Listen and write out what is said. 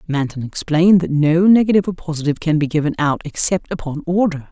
Manton explained that no negative or positive can be given out except upon order.